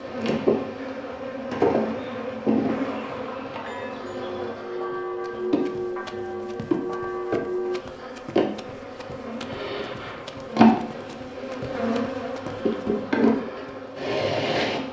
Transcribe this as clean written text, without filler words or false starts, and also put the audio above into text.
(no speech)